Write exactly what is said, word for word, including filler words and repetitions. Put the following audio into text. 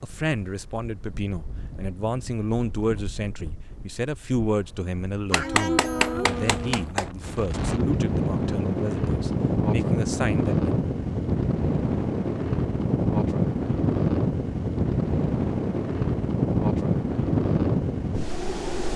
"A friend," responded Peppino, and advancing alone towards the sentry, he said a few words to him in a low tone. And then he, like the first, saluted the nocturnal residents, making a sign that